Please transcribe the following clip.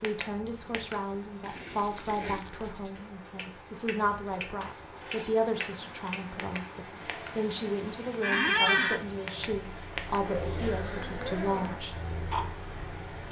He turned his horse round and let the false bride back to her home, and said, "This is not the right bride. Let the other sister try and put on the slipper." Then she went into the room and got a foot into his shoe, all but the heel, which was too large.